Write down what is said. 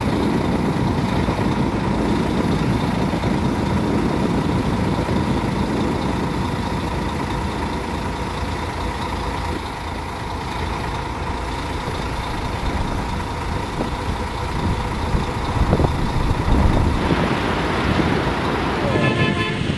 (no speech)